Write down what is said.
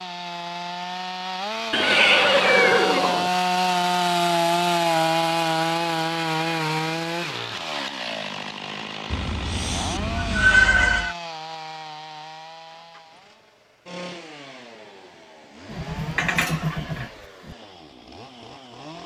(no speech)